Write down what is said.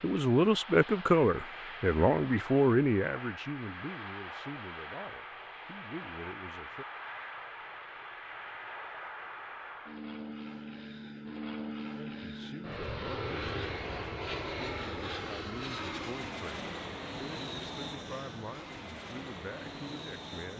It was a little speck of color, and long before any average human being would have seen it at all, he knew that it was a fish. Miles between the back to the next man